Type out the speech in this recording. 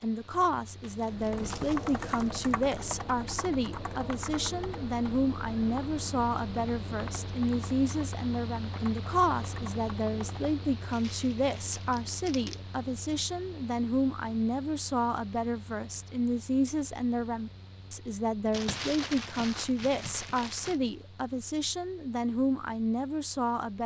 And the cause is that there is lately come to this our city a physician than whom I never saw a better versed in diseases and their remedies. And the cause is that there is lately come to this our city a physician than whom I never saw a better versed in diseases and their remedies. Is that there is lately come to this our city a physician than whom I never saw a better